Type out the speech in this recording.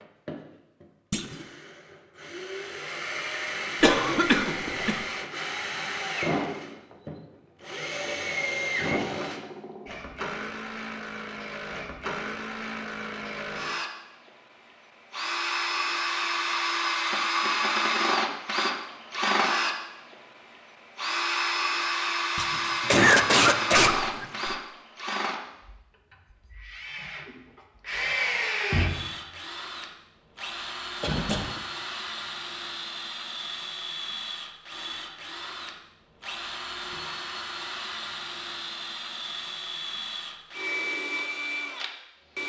(no speech)